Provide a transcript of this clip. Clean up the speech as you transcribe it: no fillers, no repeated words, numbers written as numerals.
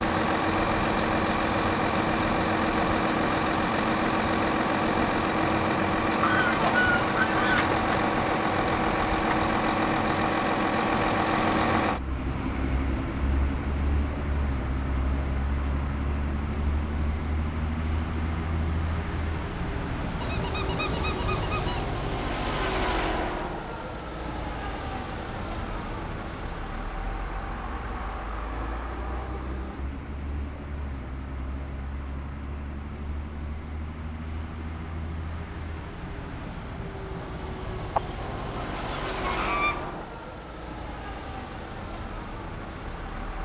(no speech)